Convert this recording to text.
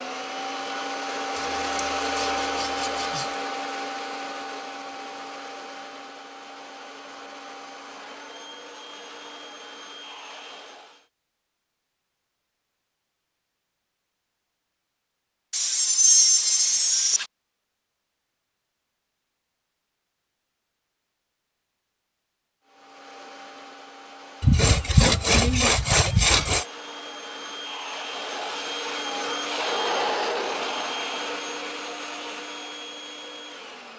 (no speech)